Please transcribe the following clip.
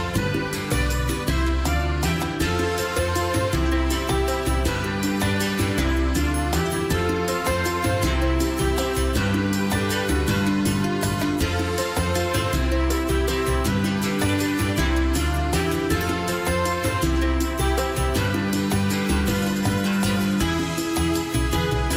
(no speech)